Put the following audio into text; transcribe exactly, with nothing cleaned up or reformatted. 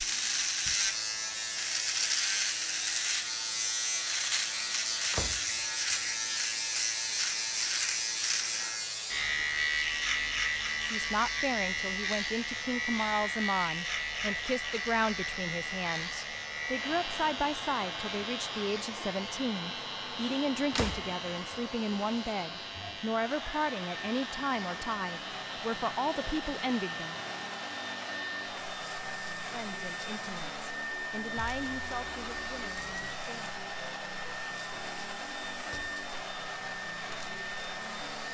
He's not faring till he went into King Kamar al-Zaman and kissed the ground between his hands. They grew up side by side till they reached the age of seventeen, eating and drinking together and sleeping in one bed, nor ever parting at any time or tide, wherefore all the people envied them. Friends and intimates, in denying himself to his women and his family.